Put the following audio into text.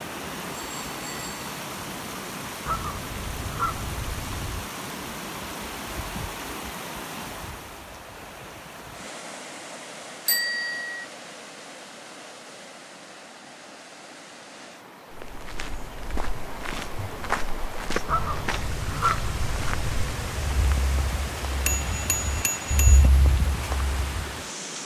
(no speech)